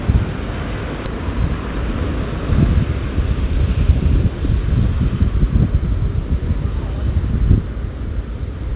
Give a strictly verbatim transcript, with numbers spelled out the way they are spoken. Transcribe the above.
(no speech)